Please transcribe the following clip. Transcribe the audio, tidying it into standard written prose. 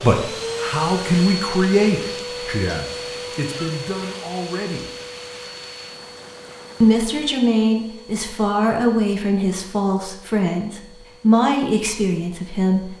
But how can we create? She asked. It's been done already. Mr. Germain is far away from his false friends. My experience of him